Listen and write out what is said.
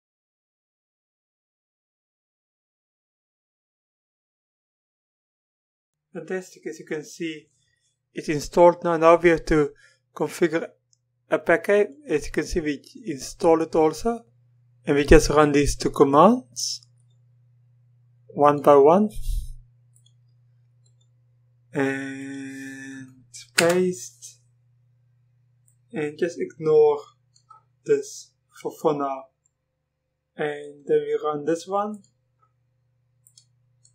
Fantastic, as you can see, it's installed now. Now we have to configure a package. As you can see, we install it also. And we just run these two commands, one by one. And paste. And just ignore this for now. And then we run this one.